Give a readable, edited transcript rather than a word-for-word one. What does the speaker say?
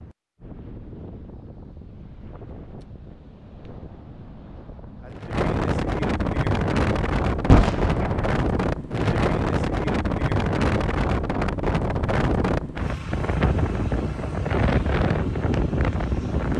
(no speech)